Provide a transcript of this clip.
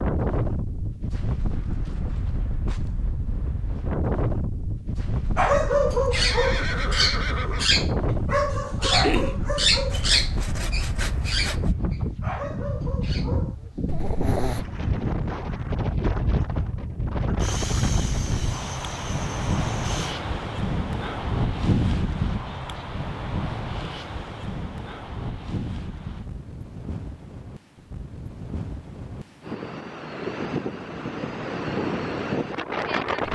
(no speech)